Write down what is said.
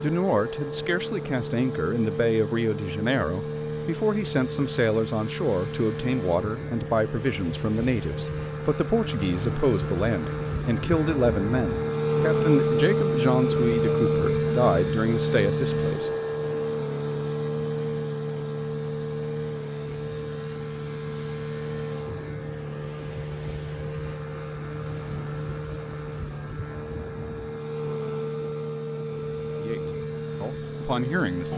De Noort had scarcely cast anchor in the bay of Rio de Janeiro before he sent some sailors on shore to obtain water and buy provisions from the natives, but the Portuguese opposed the landing, and killed 11 men. Captain Jacob Jansuy de Cooper died during the stay at this place. Upon hearing this